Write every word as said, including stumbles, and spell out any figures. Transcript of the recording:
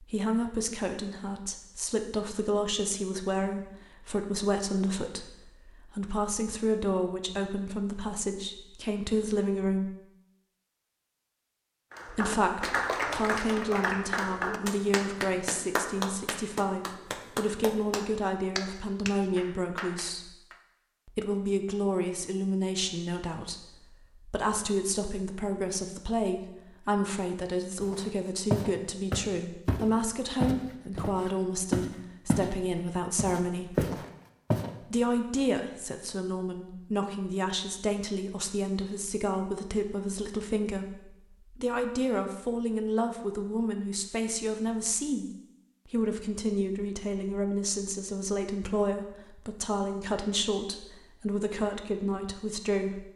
He hung up his coat and hat, slipped off the galoshes he was wearing, for it was wet underfoot, and passing through a door which opened from the passage, came to his living room. In fact, far-famed London town in the year of grace sixteen sixty-five would have given one a good idea of pandemonium broke loose. It will be a glorious illumination, no doubt, but as to its stopping the progress of the plague, I'm afraid that it is altogether too good to be true. "A mask at home?" inquired Ormiston, stepping in without ceremony. "The idea," said Sir Norman, knocking the ashes daintily off the end of his cigar with the tip of his little finger. "The idea of falling in love with a woman whose face you have never seen." He would have continued retailing reminiscences of his late employer, but Tarling cut him short, and with a curt good night withdrew.